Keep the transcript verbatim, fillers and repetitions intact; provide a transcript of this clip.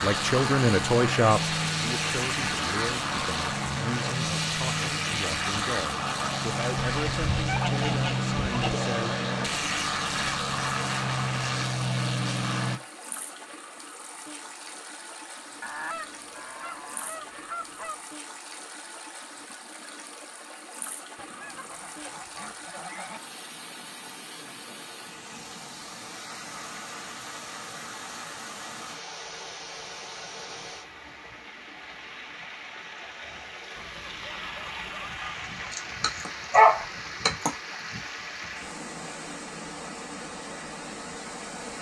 Like children in a toy shop, we have chosen to live with the most amusing of talking and walking dolls, without ever attempting to tear down the screen and say,